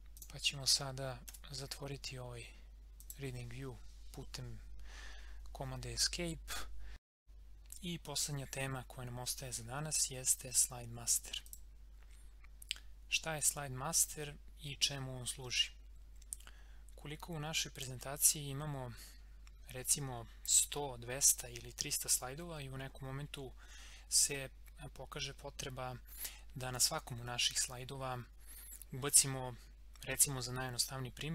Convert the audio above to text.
Pa ćemo sada zatvoriti ovaj Reading View putem komande Escape. I posljednja tema koja nam ostaje za danas jeste Slide Master. Šta je Slide Master i čemu on služi? Koliko u našoj prezentaciji imamo recimo 100, 200 ili 300 slajdova i u nekom momentu se pokaže potreba da na svakom od naših slajdova ubacimo, recimo za najjednostavniji primjer,